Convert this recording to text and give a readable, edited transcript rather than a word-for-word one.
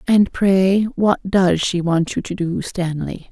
And pray, what does she want you to do, Stanley?